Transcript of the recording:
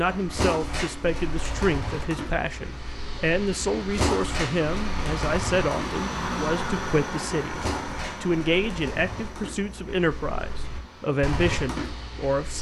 not himself suspected the strength of his passion, and the sole resource for him, as I said often, was to quit the city, to engage in active pursuits of enterprise, of ambition, or of